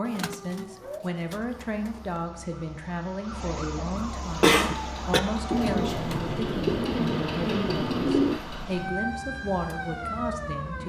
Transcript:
For instance, whenever a train of dogs had been traveling for a long time, almost perishing with the heat and the heavy winds, a glimpse of water would cause them to